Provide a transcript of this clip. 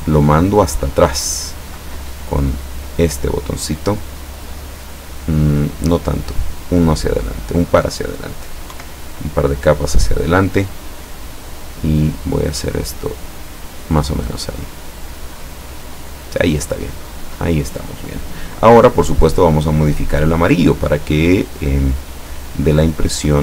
lo mando hasta atrás con este botoncito. No tanto, uno hacia adelante, un par hacia adelante, un par de capas hacia adelante, y voy a hacer esto más o menos ahí. Ahí está bien, ahí estamos bien. Ahora por supuesto vamos a modificar el amarillo para que de la impresión